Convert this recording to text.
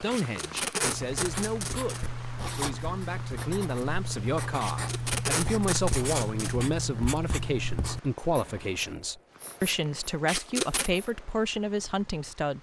Stonehenge, he says, is no good. So he's gone back to clean the lamps of your car. I can feel myself wallowing into a mess of modifications and qualifications. To rescue a favorite portion of his hunting stud.